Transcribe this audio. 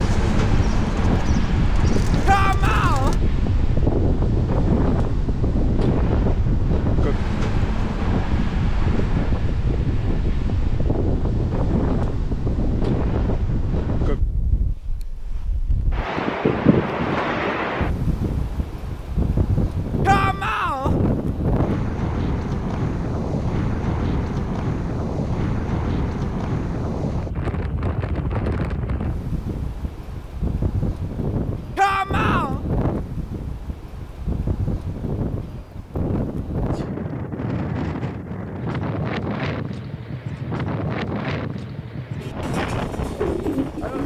Come on! Good. Good. Come on! Come on!